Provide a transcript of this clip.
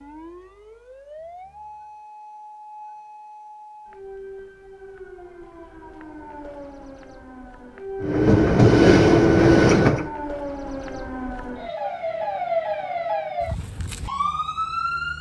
(no speech)